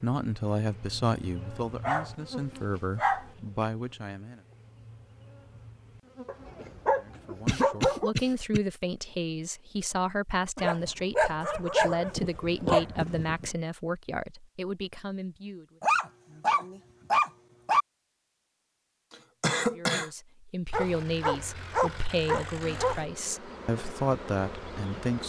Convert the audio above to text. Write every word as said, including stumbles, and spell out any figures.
Not until I have besought you with all the earnestness and fervor by which I am animated. For one short Looking through the faint haze, he saw her pass down the straight path which led to the great gate of the Maxineff workyard. It would become imbued with Imperial navies would pay a great price. I've thought that, and think